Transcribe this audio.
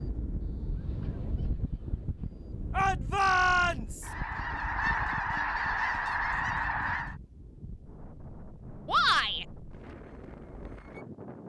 Advance! Why?